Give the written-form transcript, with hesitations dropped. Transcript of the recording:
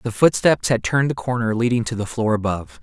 The footsteps had turned the corner leading to the floor above.